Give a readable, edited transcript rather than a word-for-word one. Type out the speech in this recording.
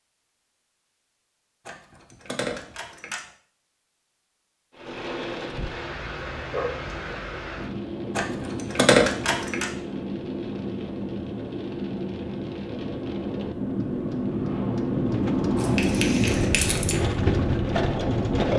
(no speech)